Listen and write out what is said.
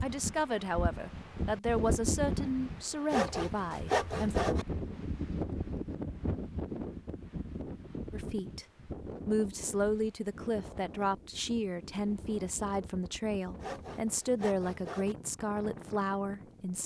I discovered, however, that there was a certain serenity of eye and her feet moved slowly to the cliff that dropped sheer 10 feet aside from the trail and stood there like a great scarlet flower in